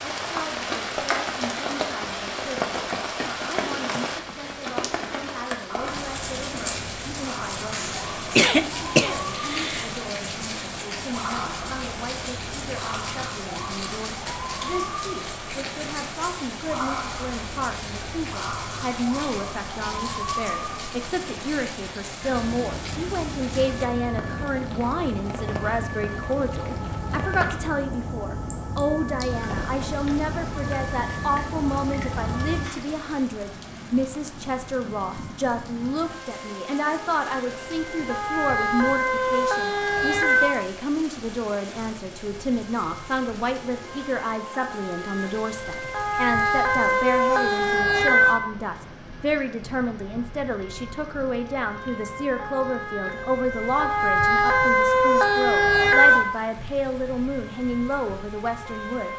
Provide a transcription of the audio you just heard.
Let's talk about stress in kindergarten today. Good morning, this is Desiree from Canada, where you are sitting right, even if I wasn't. This is Jen, the door entry, with some mom trying to wipe her eager eyed suppliant on the doorstep. This tea, which would have softened good Mrs. Lynde's heart in a twinkle, had no effect on Mrs. Baird, except to irritate her still more. She went and gave Diana currant wine instead of raspberry cordial. I forgot to tell you before. Oh, Diana, I shall never forget that awful moment if I live to be 100. Mrs. Chester Ross just looked at me, and I thought I would sink through the floor with mortification. Mrs. Barry, coming to the door in answer to a timid knock, found a white-lipped, eager-eyed suppliant on the doorstep, and stepped out bareheaded into the chill autumn dusk. Very determinedly and steadily she took her way down through the sere clover field, over the log bridge, and up through the spruce grove, lighted by a pale little moon hanging low over the western wood.